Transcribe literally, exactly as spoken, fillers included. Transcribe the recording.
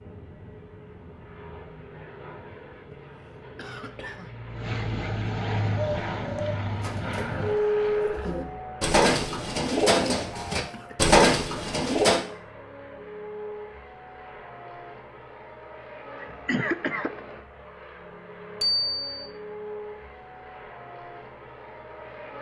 (no speech)